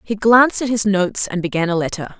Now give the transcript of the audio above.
He glanced at his notes and began a letter.